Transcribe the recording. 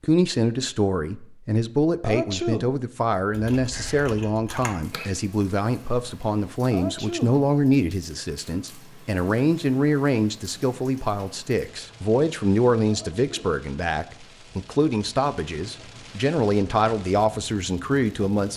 Cooney centered his story, and his bullet pate was bent over the fire an unnecessarily long time as he blew valiant puffs upon the flames which no longer needed his assistance, and arranged and rearranged the skillfully piled sticks. Voyage from New Orleans to Vicksburg and back, including stoppages, generally entitled the officers and crew to a month's